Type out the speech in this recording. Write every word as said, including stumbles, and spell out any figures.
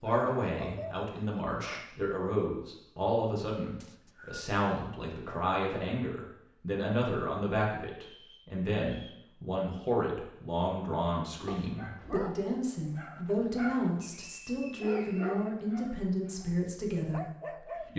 Far away, out in the marsh, there arose, all of a sudden, a sound like the cry of anger, then another on the back of it, and then one horrid, long-drawn scream. But Damson, though denounced, still drew the more independent spirits together.